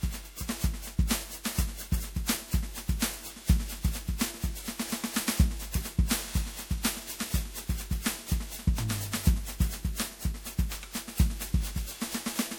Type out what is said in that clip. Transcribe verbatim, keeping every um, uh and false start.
(no speech)